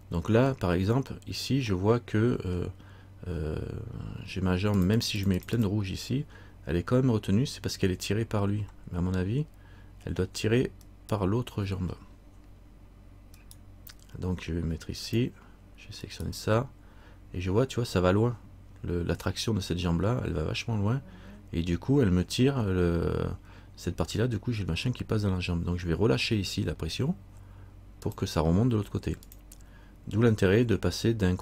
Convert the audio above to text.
Donc là, par exemple, ici, je vois que j'ai ma jambe, même si je mets plein de rouge ici, elle est quand même retenue, c'est parce qu'elle est tirée par lui. Mais à mon avis, elle doit tirer par l'autre jambe. Donc je vais mettre ici, je vais sélectionner ça, et je vois, tu vois, ça va loin. La traction de cette jambe-là, elle va vachement loin, et du coup, elle me tire cette partie-là, du coup, j'ai le machin qui passe dans la jambe. Donc je vais relâcher ici la pression, pour que ça remonte de l'autre côté. D'où l'intérêt de passer d'un